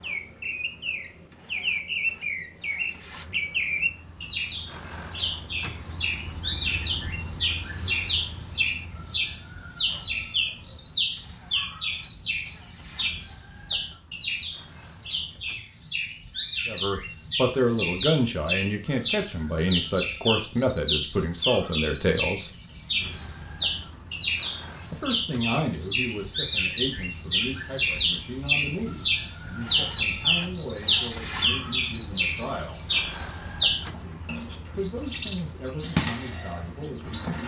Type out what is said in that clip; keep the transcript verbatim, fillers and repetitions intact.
But they're a little gun shy, and you can't catch them by any such coarse method as putting salt in their tails. The first thing I knew, he was sticking agents for the new typewriting machine onto me, and he kept me pounding away until they made me give them a trial. Could those things ever become as valuable as we think?